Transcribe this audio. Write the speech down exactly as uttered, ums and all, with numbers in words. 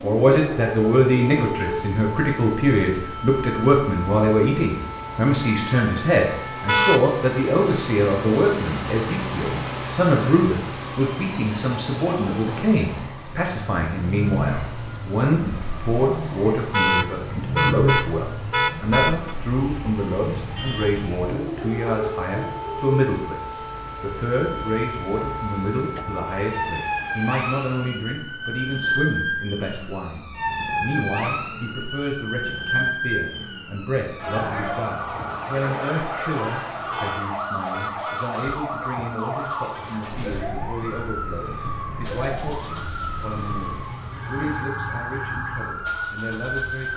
Or was it that the worthy negotress in her critical period looked at workmen while they were eating? Ramesses turned his head and saw that the overseer of the workmen, Ezekiel, son of Reuben, was beating some subordinate with a cane, pacifying him meanwhile. One poured water from the river into the lowest well. Another drew from the lowest and raised water two yards higher to a middle place. The third raised water from the middle to the highest place. He might not only drink, but even swim in the best wine. Meanwhile, he prefers the wretched camp beer and bread loved with God. When an earth tiller, said he, smiling, is unable to bring in all his crops from the field before they overflow, his wife helps him, Solomon knew. Druids' lips are rich in trouble, and their love is very